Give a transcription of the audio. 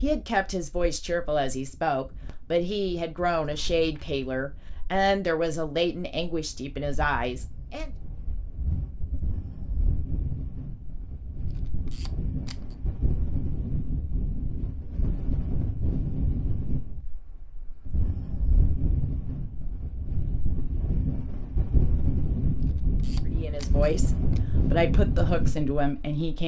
He had kept his voice cheerful as he spoke, but he had grown a shade paler, and there was a latent anguish deep in his eyes. And in his voice, but I put the hooks into him, and he came